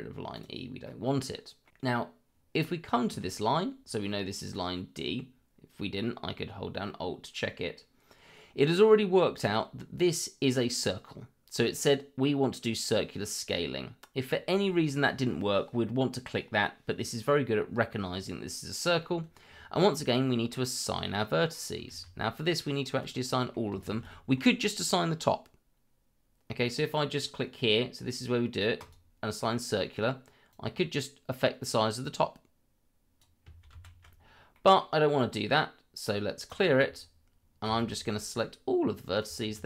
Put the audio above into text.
of line E, we don't want it. Now, if we come to this line, so we know this is line D, if we didn't, I could hold down Alt to check it. It has already worked out that this is a circle. So it said we want to do circular scaling. If for any reason that didn't work, we'd want to click that, but this is very good at recognizing this is a circle. And once again, we need to assign our vertices. Now for this, we need to actually assign all of them. We could just assign the top. Okay, so if I just click here, so this is where we do it, and assign circular, I could just affect the size of the top. But I don't want to do that, so let's clear it, and I'm just going to select all of the vertices